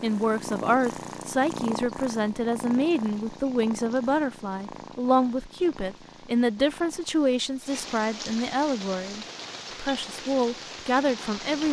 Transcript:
In works of art, Psyche is represented as a maiden with the wings of a butterfly, along with Cupid, in the different situations described in the allegory. Precious wool, gathered from every